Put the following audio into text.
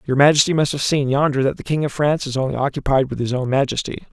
Your Majesty must have seen yonder that the King of France is only occupied with his own majesty.